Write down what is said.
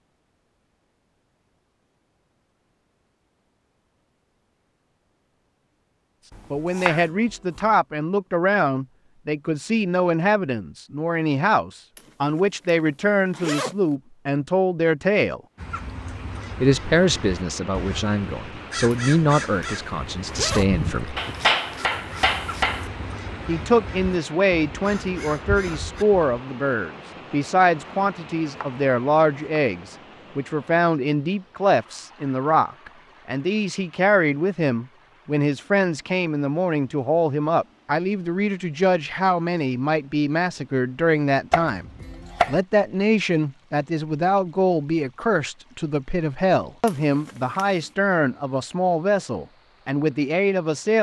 But when they had reached the top and looked around, they could see no inhabitants, nor any house, on which they returned to the sloop and told their tale. It is parish business about which I am going, so it need not irk his conscience to stay in for me. He took in this way 20 or 30 score of the birds, besides quantities of their large eggs, which were found in deep clefts in the rock, and these he carried with him when his friends came in the morning to haul him up. I leave the reader to judge how many might be massacred during that time. Let that nation that is without gold be accursed to the pit of hell. Of him the high stern of a small vessel, and with the aid of a sailor